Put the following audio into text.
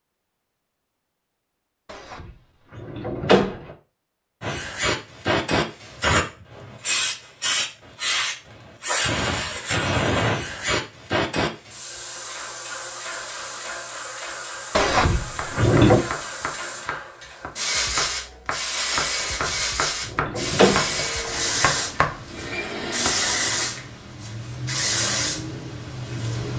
(no speech)